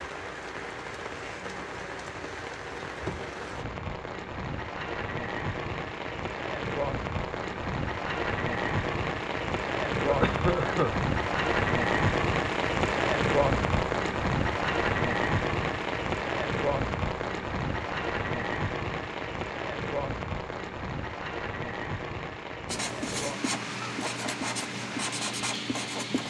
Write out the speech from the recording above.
(no speech)